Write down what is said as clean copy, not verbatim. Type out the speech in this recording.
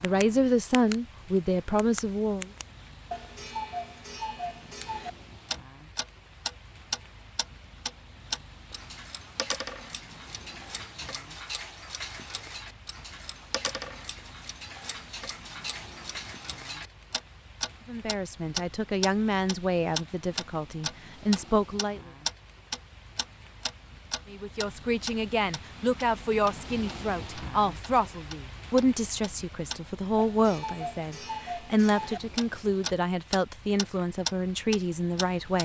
The rays of the sun, with their promise of warmth, of embarrassment, I took a young man's way out of the difficulty, and spoke lightly. Me with your screeching again. Look out for your skinny throat. I'll throttle you. Wouldn't distress you, Crystal, for the whole world, I said, and left her to conclude that I had felt the influence of her entreaties in the right way.